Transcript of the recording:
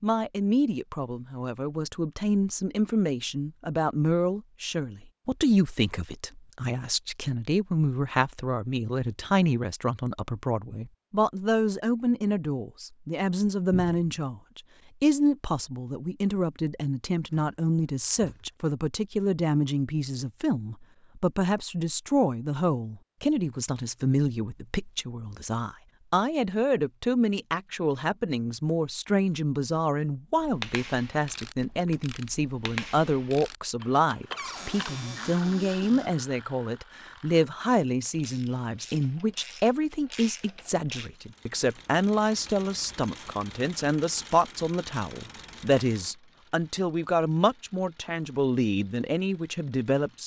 My immediate problem, however, was to obtain some information about Merle Shirley. "What do you think of it?" I asked Kennedy when we were half through our meal at a tiny restaurant on Upper Broadway. "But those open inner doors, the absence of the man in charge. Isn't it possible that we interrupted an attempt not only to search for the particular damaging pieces of film, but perhaps to destroy the whole?" Kennedy was not as familiar with the picture world as I. I had heard of too many actual happenings more strange and bizarre and wildly fantastic than anything conceivable in other walks of life. People in film game, as they call it, live highly seasoned lives in which everything is exaggerated, except Annalise Stella's stomach contents and the spots on the towel. That is, until we've got a much more tangible lead than any which have developed